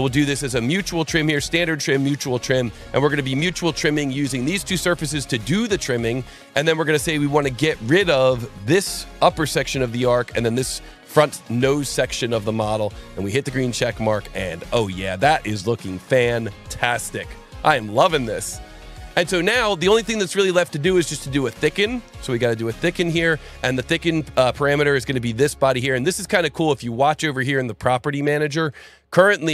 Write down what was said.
We'll do this as a mutual trim here, standard trim, mutual trim, and we're going to be mutual trimming using these two surfaces to do the trimming, and then we're going to say we want to get rid of this upper section of the arc and then this front nose section of the model, and we hit the green check mark, and oh yeah, that is looking fantastic. I am loving this. And so now the only thing that's really left to do is just to do a thicken. So we got to do a thicken here, and the thicken parameter is going to be this body here. And this is kind of cool if you watch over here in the property manager. Currently,